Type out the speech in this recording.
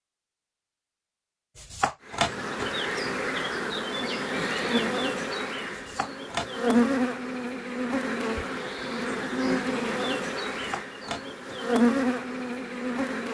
(no speech)